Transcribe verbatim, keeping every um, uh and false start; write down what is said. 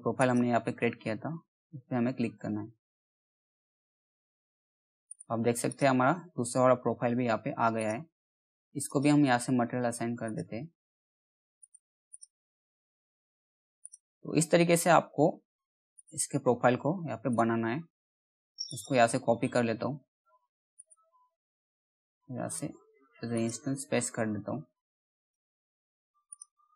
Profile हमने यहाँ पे क्रिएट किया था, उस पर हमें क्लिक करना है। आप देख सकते हैं हमारा दूसरा वाला प्रोफाइल भी यहाँ पे आ गया है। इसको भी हम यहाँ से मटेरियल असाइन कर देते हैं। तो इस तरीके से आपको इसके प्रोफाइल को यहाँ पे बनाना है। इसको यहाँ से कॉपी कर लेता हूँ, यहाँ से इंस्टेंस पेस्ट कर देता हूँ।